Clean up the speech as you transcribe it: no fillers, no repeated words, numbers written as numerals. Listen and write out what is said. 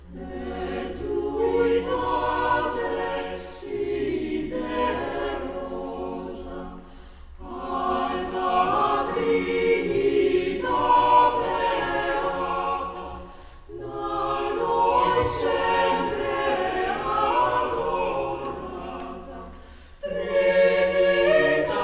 (no speech)